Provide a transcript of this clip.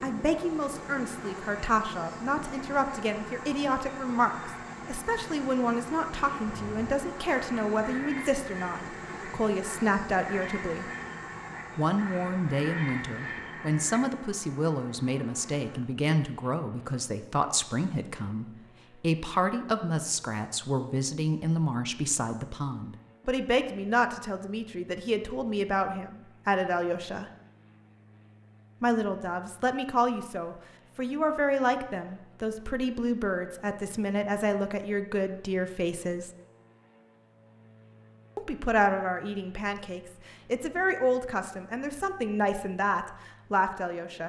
I beg you most earnestly, Kartashov, not to interrupt again with your idiotic remarks, especially when one is not talking to you and doesn't care to know whether you exist or not, Kolya snapped out irritably. One warm day in winter, when some of the pussy willows made a mistake and began to grow because they thought spring had come, a party of muskrats were visiting in the marsh beside the pond. But he begged me not to tell Dmitri that he had told me about him, added Alyosha. My little doves, let me call you so, for you are very like them, those pretty blue birds, at this minute as I look at your good, dear faces. Don't be put out of our eating pancakes. It's a very old custom, and there's something nice in that, laughed Alyosha.